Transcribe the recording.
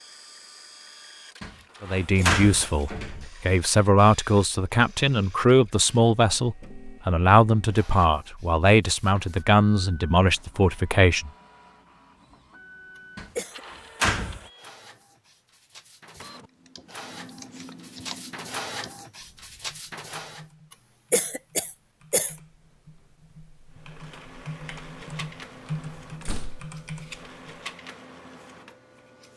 that they deemed useful, gave several articles to the captain and crew of the small vessel, and allowed them to depart while they dismounted the guns and demolished the fortification.